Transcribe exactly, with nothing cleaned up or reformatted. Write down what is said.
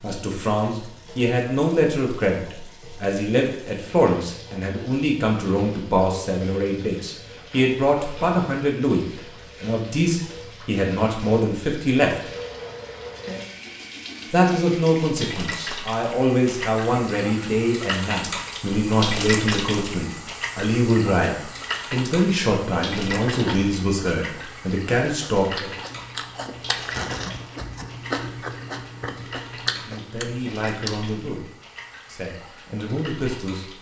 As to Franz, he had no letter of credit, as he lived at Florence and had only come to Rome to pass seven or eight days. He had brought but a hundred louis, and of these he had not more than fifty left. That was of no consequence. I always have one ready day and night. You need not wait in the coachman. Ali will drive. In a very short time the noise of wheels was heard, and the carriage stopped. "You very like her on the road," said, and removed the pistols